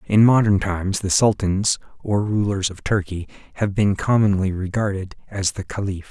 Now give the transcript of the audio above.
In modern times, the sultans, or rulers of Turkey, have been commonly regarded as the caliph.